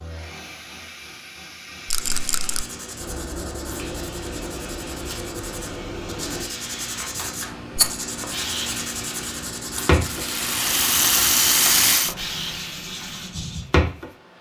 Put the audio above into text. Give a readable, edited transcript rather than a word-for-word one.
(no speech)